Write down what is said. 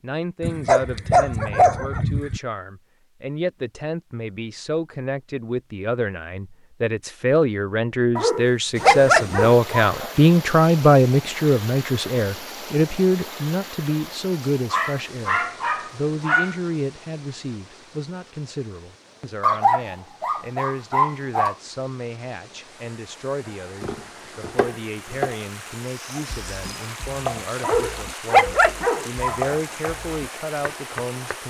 9 things out of 10 may work to a charm, and yet the 10th may be so connected with the other 9 that its failure renders their success of no account. Being tried by a mixture of nitrous air, it appeared not to be so good as fresh air, though the injury it had received was not considerable. Are on hand, and there is danger that some may hatch and destroy the others before the Apiarian can make use of them in forming artificial swarms. You may very carefully cut out the combs